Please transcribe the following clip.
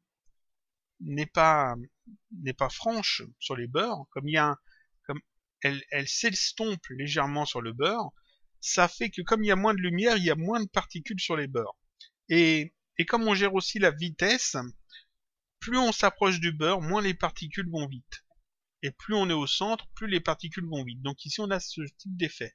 n'est pas franche sur les bords, comme elle s'estompe légèrement sur le bord, ça fait que comme il y a moins de lumière, il y a moins de particules sur les bords. Et comme on gère aussi la vitesse, plus on s'approche du beurre, moins les particules vont vite. Et plus on est au centre, plus les particules vont vite. Donc ici on a ce type d'effet.